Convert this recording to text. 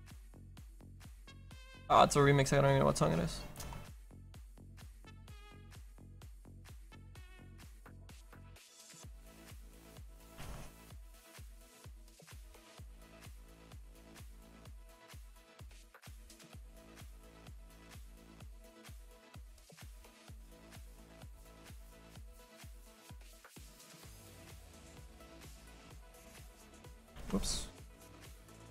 Oh, it's a remix. I don't even know what song it is. Whoops.